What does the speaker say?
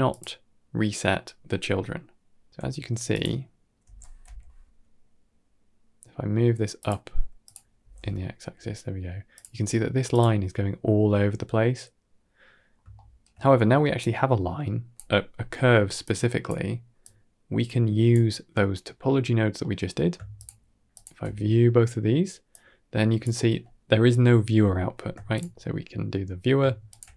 not reset the children. So as you can see, if I move this up in the x-axis, there we go, you can see that this line is going all over the place. However, now we actually have a line, a curve specifically, we can use those topology nodes that we just did. If I view both of these, then you can see there is no viewer output, right? So we can do the viewer